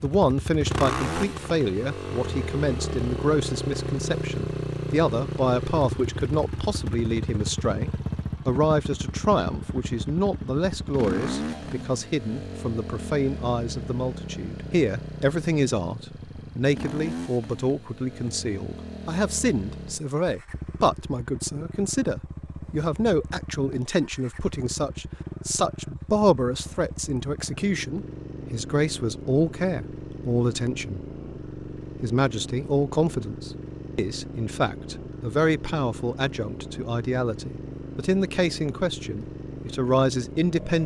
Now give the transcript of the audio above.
The one finished by complete failure, what he commenced in the grossest misconception. The other, by a path which could not possibly lead him astray, arrived at a triumph which is not the less glorious because hidden from the profane eyes of the multitude. Here, everything is art, nakedly or but awkwardly concealed. I have sinned, c'est vrai, but, my good sir, consider. You have no actual intention of putting such barbarous threats into execution. His Grace was all care, all attention. His Majesty all confidence. Is, in fact, a very powerful adjunct to ideality, but in the case in question, it arises independently